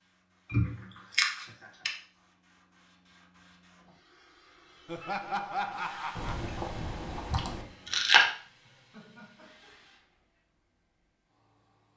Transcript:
(no speech)